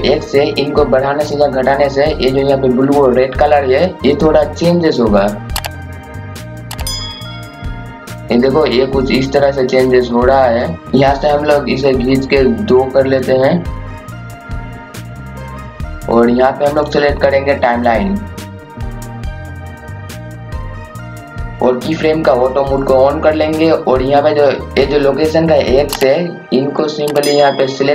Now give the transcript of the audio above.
1 से इनको बढ़ाने से या घटाने से ये जो यहाँ पे ब्लू और रेड कलर है ये थोड़ा चेंजेस होगा। ये देखो ये कुछ इस तरह से चेंजेस हो रहा है। यहाँ से हम लोग इसे खींच के 2 कर लेते हैं और यहाँ पे हम लोग सेलेक्ट करेंगे टाइमलाइन और की फ्रेम का ऑटो मोड को ऑन कर लेंगे और यहाँ पे जो ये जो लोकेशन का 1 से इनको सिंपली यहाँ पे सिलेक्ट